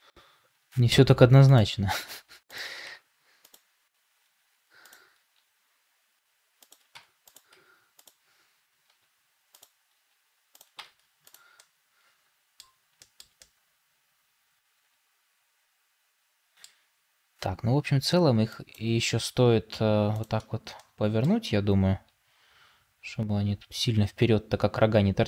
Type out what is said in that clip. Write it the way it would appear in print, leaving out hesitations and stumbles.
Не все так однозначно. Так, ну, в общем, в целом их еще стоит вот так вот повернуть, я думаю, чтобы они тут сильно вперед-то как рога не торчали.